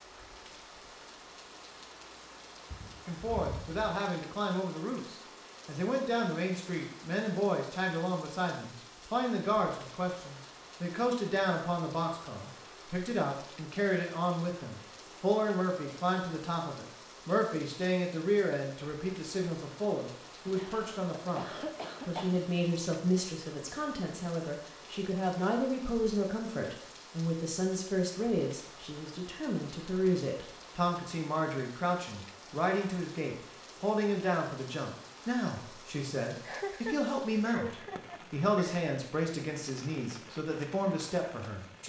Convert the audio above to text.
and forth without having to climb over the roofs. As they went down the main street, men and boys tagged along beside them, plying the guards with questions. They coasted down upon the boxcar, picked it up, and carried it on with them. Fuller and Murphy climbed to the top of it, Murphy staying at the rear end to repeat the signal for Fuller, who was perched on the front. When she had made herself mistress of its contents, however, she could have neither repose nor comfort, and with the sun's first rays, she was determined to peruse it. Tom could see Marjorie crouching, riding to his gate, holding him down for the jump. "Now," she said, "if you'll help me mount." He held his hands braced against his knees so that they formed a step for her.